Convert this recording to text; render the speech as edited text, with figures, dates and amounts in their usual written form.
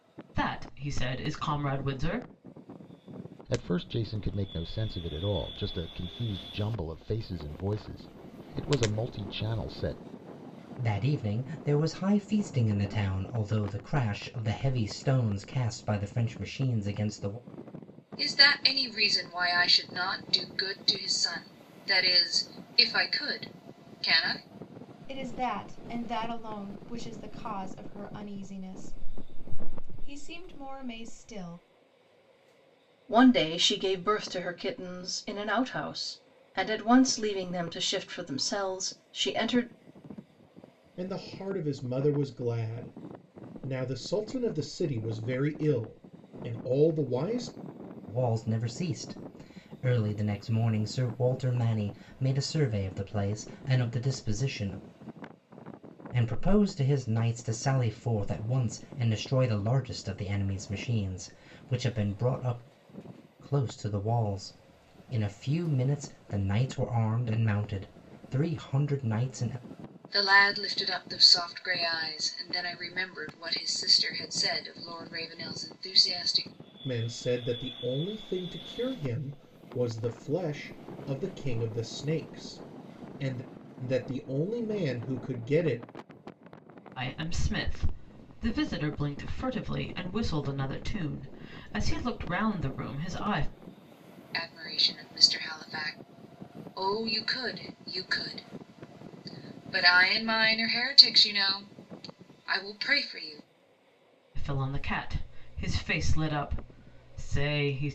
"That," he said, "is Comrade Windsor." At first Jason could make no sense of it at all, just a confused jumble of faces and voices. It was a multi-channel set. That evening there was high feasting in the town, although the crash of the heavy stones cast by the French machines against the wall. "Is that any reason why I should not do good to his son? That is, if I could. Can I?" "It is that, and that alone, which is the cause of her uneasiness." He seemed more amazed still. "One day she gave birth to her kittens in an outhouse, and at once leaving them to shift for themselves, she entered..." And the heart of his mother was glad. Now the Sultan of the city was very ill, and all the wise walls never ceased. Early the next morning Sir Walter Manny made a survey of the place and of the disposition, and proposed to his knights to sally forth at once and destroy the largest of the enemy's machines, which had been brought up close to the walls. In a few minutes the knights were armed and mounted, 300 knights and... The lad lifted up those soft grey eyes, and then I remembered what his sister had said of Lord Ravenel's enthusiastic... Men said that the only thing to cure him was the flesh of the king of the snakes, and that the only man who could get it... "I am Smith." The visitor blinked furtively and whistled another tune. As he looked round the room, his eye... Admiration of Mr. Halifax. "Oh, you could. But I and mine are heretics, you know. I will pray for you." I fell on the cat. His face lit up. "Say," he